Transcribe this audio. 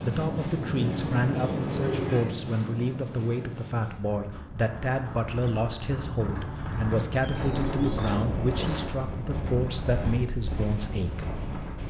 The top of the tree sprang up with such force when relieved of the weight of the fat boy that Tad Butler lost his hold and was catapulted to the ground, which he struck with a force that made his bones ache.